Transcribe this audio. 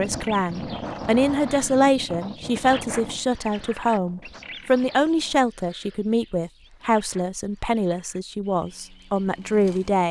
its clan, and in her desolation she felt as if shut out of home, from the only shelter she could meet with, houseless and penniless as she was, on that dreary day.